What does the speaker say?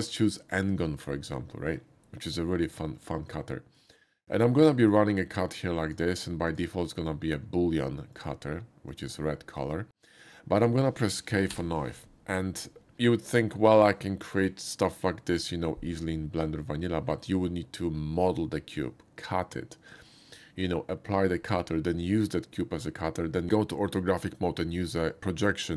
choose Endgun, for example, right? Which is a really fun cutter. And I'm going to be running a cut here like this, and by default it's going to be a Boolean cutter, which is red color. But I'm going to press K for knife. And you would think, well, I can create stuff like this, you know, easily in Blender Vanilla, but you would need to model the cube, cut it, you know, apply the cutter, then use that cube as a cutter, then go to orthographic mode and use a projection